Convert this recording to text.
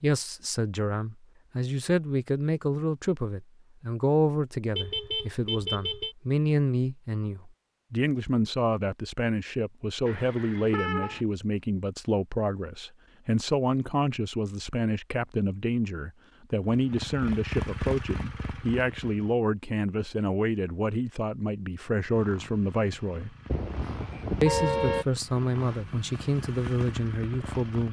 "Yes," said Joram. "As you said, we could make a little trip of it, and go over together, if it was done. Minnie and me and you." The Englishman saw that the Spanish ship was so heavily laden that she was making but slow progress, and so unconscious was the Spanish captain of danger that when he discerned a ship approaching, he actually lowered canvas and awaited what he thought might be fresh orders from the Viceroy. Faces that first saw my mother when she came to the village in her youthful bloom.